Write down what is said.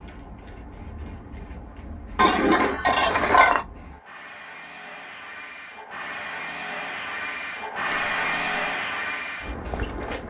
(no speech)